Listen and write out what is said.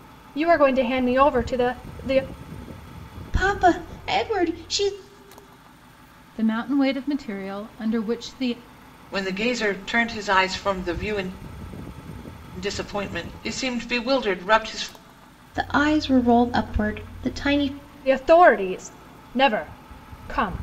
You are going to hand me over to the... Papa, Edward, she's... The mountain weight of material under which the... When the gazer turned his eyes from the view in disappointment, he seemed bewildered, rubbed his... The eyes were rolled upward, the tiny... The authorities! Never. Come.